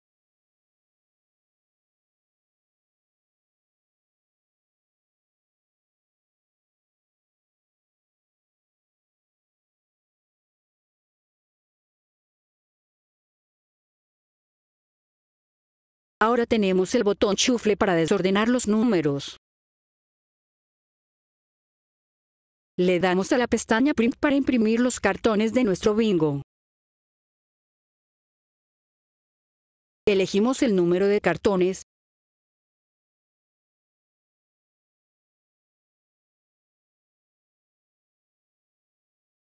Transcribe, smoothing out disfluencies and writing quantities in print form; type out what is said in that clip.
Ahora tenemos el botón Shuffle para desordenar los números. Le damos a la pestaña Print para imprimir los cartones de nuestro bingo. Elegimos el número de cartones.